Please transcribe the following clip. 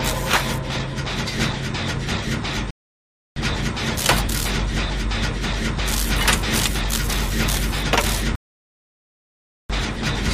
(no speech)